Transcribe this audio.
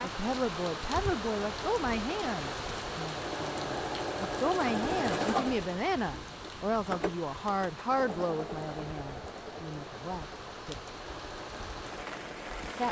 Peddler boy, let go my hand. Let go my hand and give me a banana, or else I'll give you a hard blow with my other hand. You make a racket.